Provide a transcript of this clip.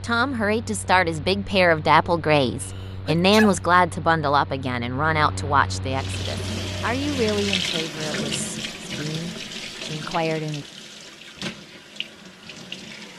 Tom hurried to start his big pair of dapple grays, and Nan was glad to bundle up again and run out to watch the exodus. "Are you really in favor of this scheme?" she inquired in